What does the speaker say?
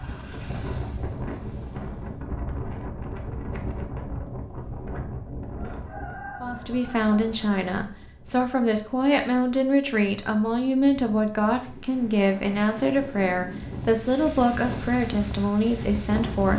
Was to be found in China. So from this quiet mountain retreat, a monument of what God can give in answer to prayer, this little book of prayer testimonies is sent forth.